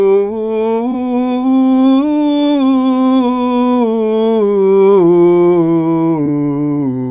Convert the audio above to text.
(no speech)